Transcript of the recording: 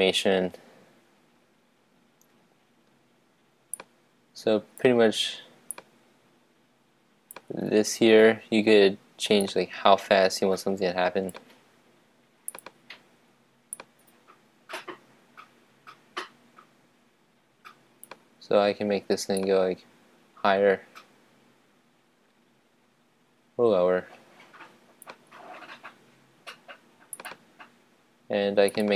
information. So pretty much this here, you could change like how fast you want something to happen. So I can make this thing go like higher or lower. And I can make